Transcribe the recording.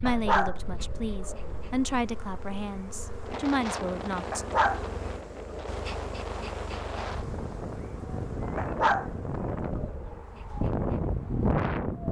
My lady looked much pleased, and tried to clap her hands, but you might as well have not.